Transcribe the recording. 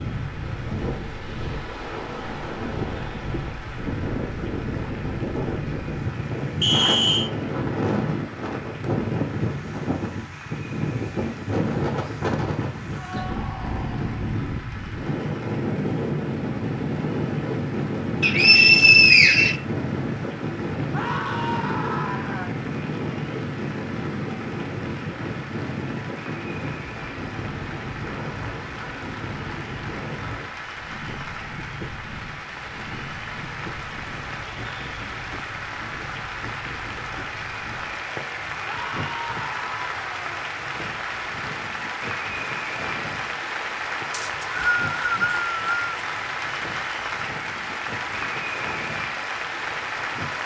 (no speech)